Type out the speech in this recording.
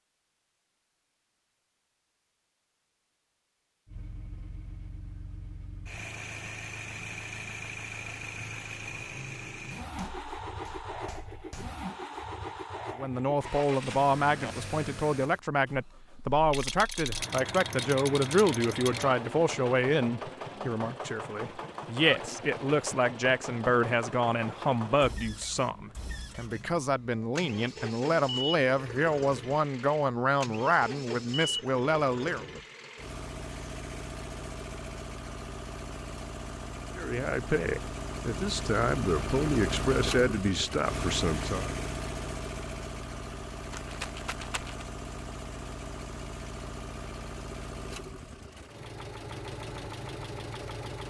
When the north pole of the bar magnet was pointed toward the electromagnet, the bar was attracted. I expect that Joe would have drilled you if you had tried to force your way in, he remarked cheerfully. Yes, it looks like Jackson Bird has gone and humbugged you some. And because I'd been lenient and let him live, here was one going round riding with Miss Willella Leary. Very high pay. At this time, the Pony Express had to be stopped for some time.